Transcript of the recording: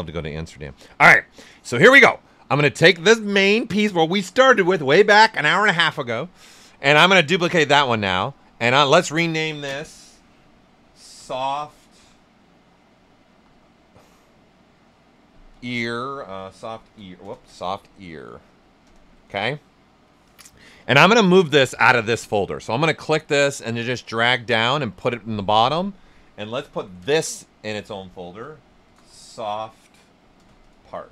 to go to Amsterdam. All right, so here we go. I'm going to take this main piece, what we started with way back an hour and a half ago, and I'm going to duplicate that one now. And let's rename this soft ear, soft ear. Okay. And I'm going to move this out of this folder. So I'm going to click this and just drag down and put it in the bottom. And let's put this in its own folder. Soft part.